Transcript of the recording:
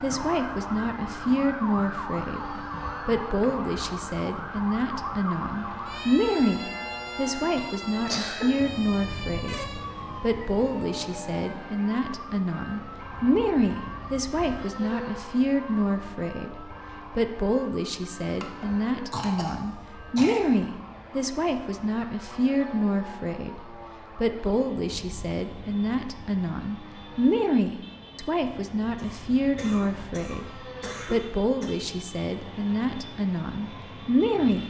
His wife was not afeard nor afraid, but boldly she said, and that anon, Mary! His wife was not afeard nor afraid, but boldly she said, and that anon, Mary! His wife was not afeard nor afraid, but boldly she said, and that anon, Mary! His wife was not afeard nor afraid, but boldly she said, and that anon, Mary! His wife was not afeard nor afraid, but boldly she said, and that anon, Mary!